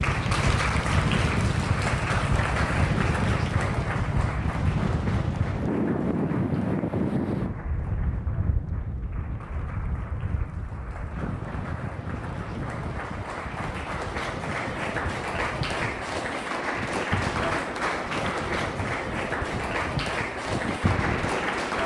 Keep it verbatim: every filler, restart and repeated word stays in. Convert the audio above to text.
(no speech)